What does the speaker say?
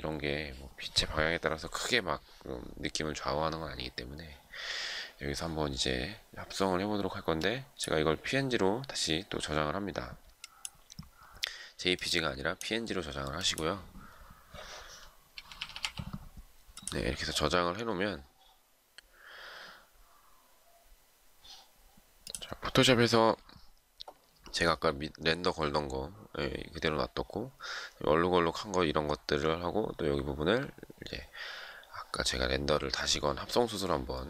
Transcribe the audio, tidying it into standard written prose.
이런 게 뭐 빛의 방향에 따라서 크게 막 느낌을 좌우하는 건 아니기 때문에 여기서 한번 이제 합성을 해보도록 할 건데, 제가 이걸 PNG로 다시 또 저장을 합니다. JPG가 아니라 PNG로 저장을 하시고요. 네, 이렇게 해서 저장을 해놓으면, 자, 포토샵에서 제가 아까 렌더 걸던 거 그대로 놔뒀고, 얼룩얼룩한 거 이런 것들을 하고, 또 여기 부분을 이제 아까 제가 렌더를 다시건 합성 수술 한번